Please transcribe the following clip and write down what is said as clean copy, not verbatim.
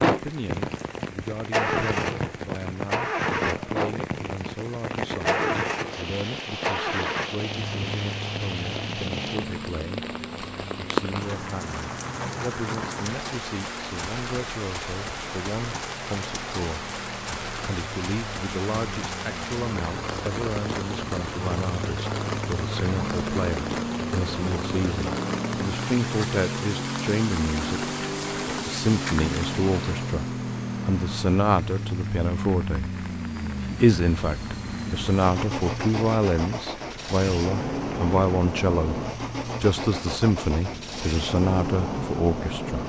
opinions regarding genre by a man who played one so large song learned because his greatest exponent Kurt Cobain of similar talent represents the net receipts of one virtuoso for one concert tour, and is believed to be the largest actual amount ever earned in this country by an artist, whether singer or player, in a single season. The string quartet is to chamber music, the symphony is to orchestra, and the sonata to the pianoforte. Is, in fact, a sonata for 2 violins, viola, and violoncello, just as the symphony is a sonata for orchestra.